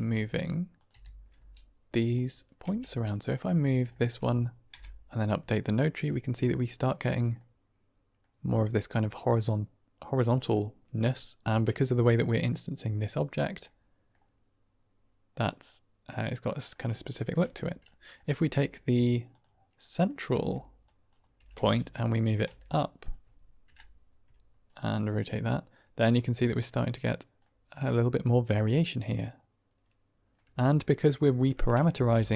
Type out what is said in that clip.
moving these points around. So if I move this one and then update the node tree, we can see that we start getting more of this kind of horizontalness. And because of the way that we're instancing this object, that's it's got a kind of specific look to it. If we take the central point and we move it up and rotate that, then you can see that we're starting to get a little bit more variation here. And because we're reparameterizing